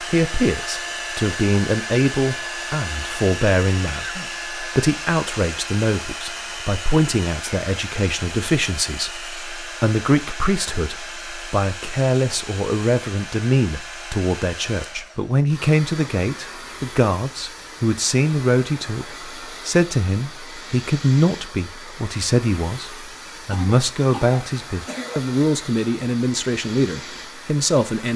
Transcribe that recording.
He appears to have been an able and forbearing man, but he outraged the nobles by pointing out their educational deficiencies, and the Greek priesthood by a careless or irreverent demeanour toward their church. But when he came to the gate, the guards, who had seen the road he took, said to him he could not be what he said he was, and must go about his business. Of the Rules Committee and Administration leader, himself an